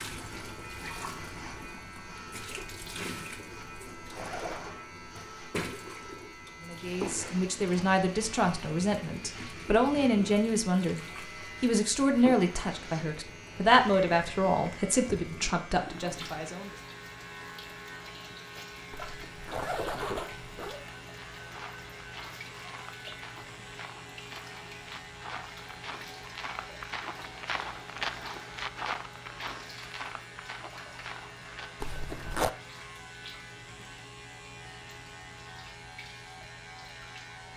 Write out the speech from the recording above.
In a gaze in which there was neither distrust nor resentment, but only an ingenuous wonder. He was extraordinarily touched by her, for that motive, after all, had simply been trumped up to justify his own.